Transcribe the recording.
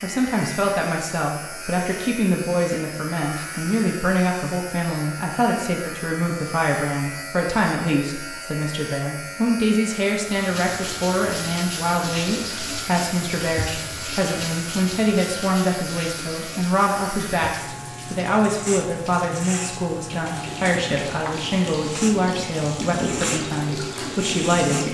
I've sometimes felt that myself, but after keeping the boys in the ferment and nearly burning up the whole family, I thought it safer to remove the firebrand, for a time at least, said Mr. Bear. Won't Daisy's hair stand erect with horror at Nan's wild ways? Asked Mr. Bear. Presently, when Teddy had swarmed up his waistcoat and Rob off his back, for they always flew at their father's night school was done, a fire ship out of a shingle with 2 large sails wet with turpentine, which she lighted